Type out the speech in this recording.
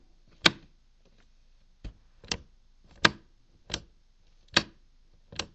(no speech)